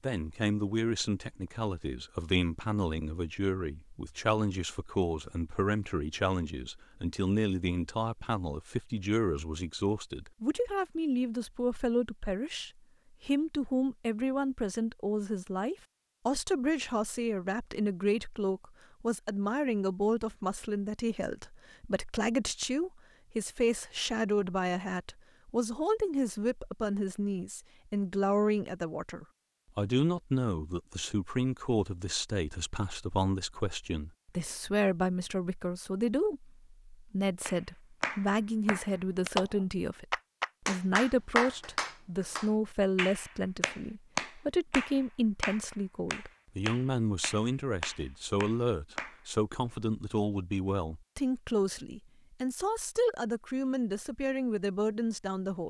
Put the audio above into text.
Then came the wearisome technicalities of the impanelling of a jury, with challenges for cause and peremptory challenges, until nearly the entire panel of 50 jurors was exhausted. Would you have me leave this poor fellow to perish? Him to whom everyone present owes his life? Osterbridge Hawsey, wrapped in a great cloak, was admiring a bolt of muslin that he held, but Claggett Chew, his face shadowed by a hat, was holding his whip upon his knees and glowering at the water. I do not know that the Supreme Court of this state has passed upon this question. They swear by Mr. Wicker, so they do, Ned said, wagging his head with the certainty of it. As night approached, the snow fell less plentifully, but it became intensely cold. The young man was so interested, so alert, so confident that all would be well. Think closely, and saw still other crewmen disappearing with their burdens down the hold.